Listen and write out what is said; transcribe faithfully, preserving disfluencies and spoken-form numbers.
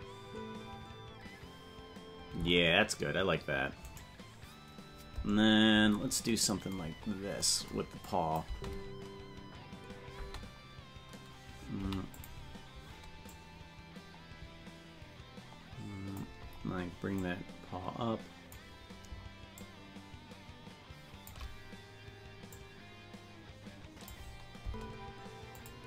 Yeah, that's good. I like that. And then let's do something like this with the paw. Mm. Mm. Like, bring that paw up.